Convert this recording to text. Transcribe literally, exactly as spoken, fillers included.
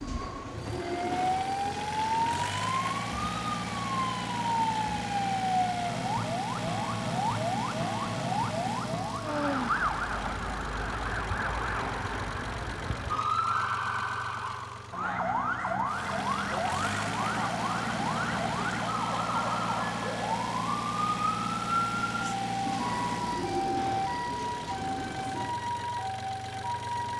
(no speech)